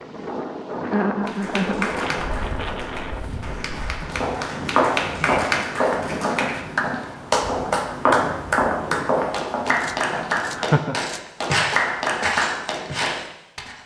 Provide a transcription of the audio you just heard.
(no speech)